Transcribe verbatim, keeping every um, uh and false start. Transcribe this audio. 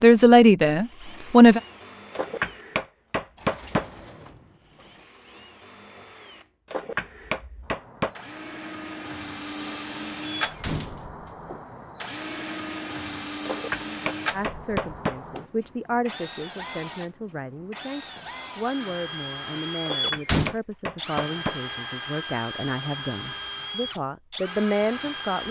There's a lady there. One of... past circumstances which the artifices of sentimental writing would sanction. One word more on the manner in which the purpose of the following pages is worked out, and I have done. The thought that the man from Scotland